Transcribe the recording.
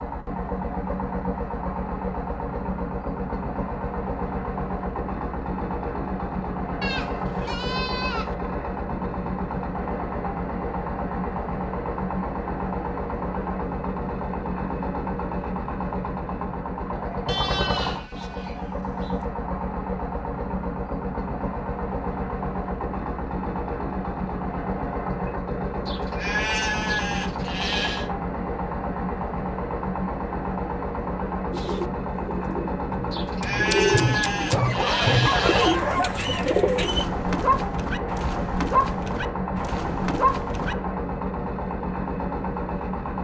(no speech)